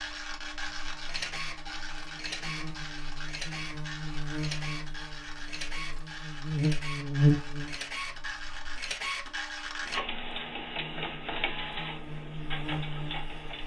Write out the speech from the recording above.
(no speech)